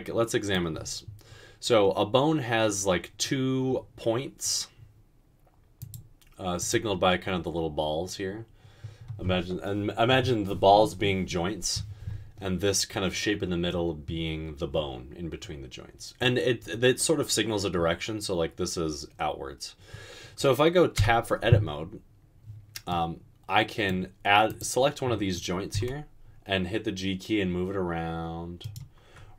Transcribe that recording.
let's examine this. So a bone has like 2 points signaled by kind of the little balls here. Imagine the balls being joints, and this kind of shape in the middle being the bone in between the joints. And it sort of signals a direction, so like this is outwards. So if I go tab for edit mode, I can select one of these joints here and hit the G key and move it around,